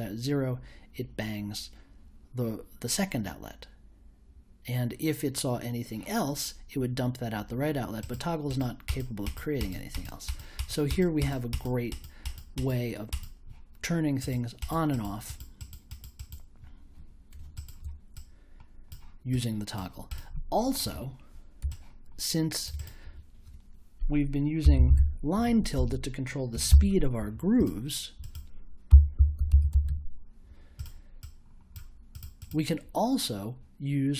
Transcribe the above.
at 0, it bangs the second outlet. And if it saw anything else, it would dump that out the right outlet, but Toggle is not capable of creating anything else. So here we have a great way of turning things on and off using the toggle. Also, since we've been using line tilde to control the speed of our grooves, we can also use